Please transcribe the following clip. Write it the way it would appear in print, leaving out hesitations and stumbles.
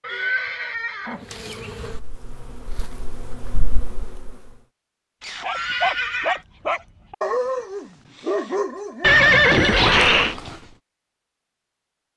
(no speech)